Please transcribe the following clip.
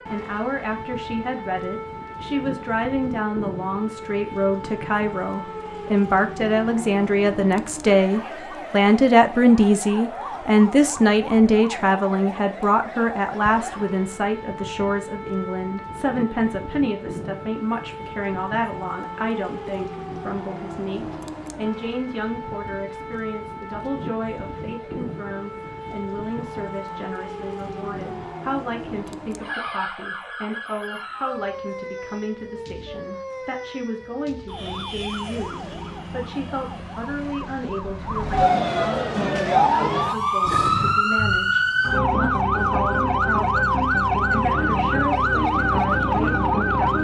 An hour after she had read it, she was driving down the long straight road to Cairo, embarked at Alexandria the next day, landed at Brindisi, and this night and day traveling had brought her at last within sight of the shores of England. 7 pence a penny of this stuff ain't much for carrying all that along, I don't think, grumbled his mate, and Jane's young porter experienced the double joy of faith confirmed and willing service generously rewarded. How like him to think of the coffee, and oh, how like him to be coming to the station. That she was going to him, Jane knew, but she felt utterly unable to arrange how her goals could be managed. Nothing was all the problem, and that her surest place to God lay on the